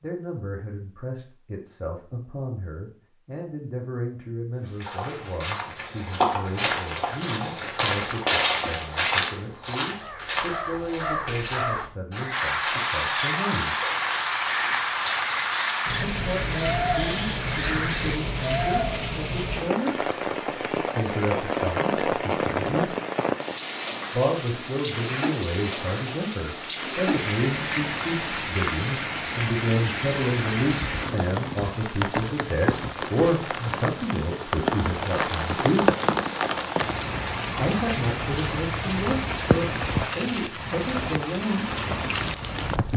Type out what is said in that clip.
Their number had impressed itself upon her, and endeavoring to remember what it was she had heard or seen connected with the story of the treasure had suddenly stopped to cross her mind. "And what might be the city center of this corner?" interrupted Bob. Bob was still digging away as hard as ever. Presently he ceased digging and began shoveling the loose sand off a piece of the deck, or something else which he had got time to do. "I have not put it in some work, but ever so long."